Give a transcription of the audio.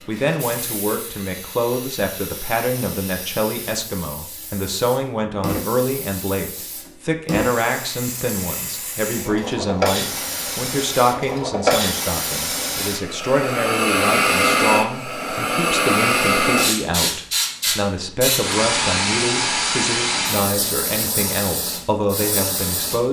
We then went to work to make clothes after the pattern of the Netchelli Eskimo, and the sewing went on early and late. Thick anoraks and thin ones, heavy breeches and light, winter stockings and summer stockings. It is extraordinarily light and strong, and keeps the wind completely out. Not a speck of rust on needles, scissors, knives, or anything else, although they have been exposed